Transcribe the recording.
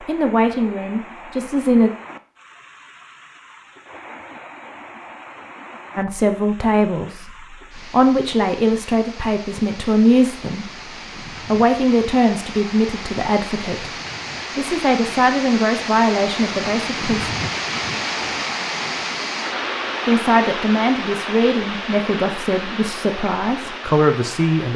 In the waiting room, just as in and several tables, on which lay illustrated papers meant to amuse them, awaiting their turns to be admitted to the advocate. This is a decided and gross violation of the basic principle inside that demanded this reading, Nekhludoff said with surprise. Colour of the sea and